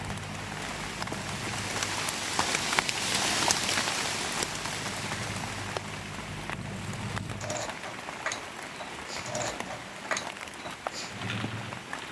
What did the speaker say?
(no speech)